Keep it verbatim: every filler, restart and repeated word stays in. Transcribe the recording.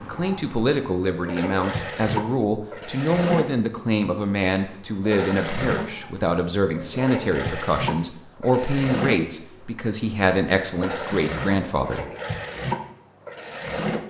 Claim to political liberty amounts, as a rule, to no more than the claim of a man to live in a parish without observing sanitary precautions or paying rates because he had an excellent great-grandfather.